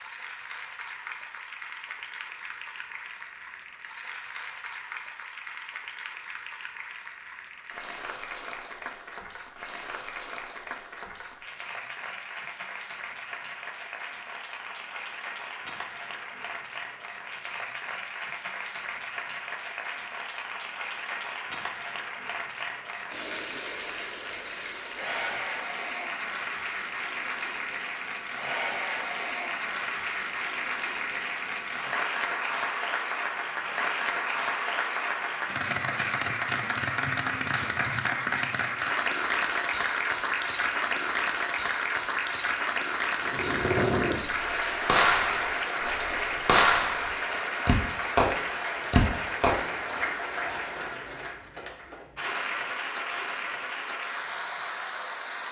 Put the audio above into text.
(no speech)